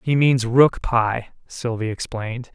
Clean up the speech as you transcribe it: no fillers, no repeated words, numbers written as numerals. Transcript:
He means rook pie, Sylvie explained.